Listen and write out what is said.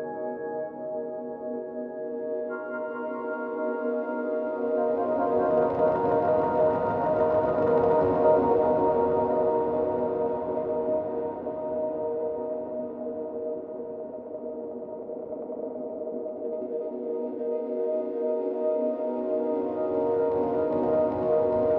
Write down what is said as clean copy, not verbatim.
(no speech)